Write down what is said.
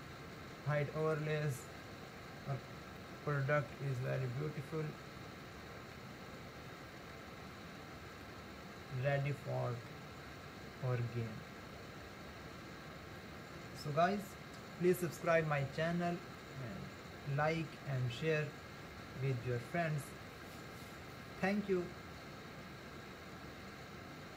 hide overlays. Our product is very beautiful, ready for our game. So guys, please subscribe my channel and like and share with your friends. Thank you.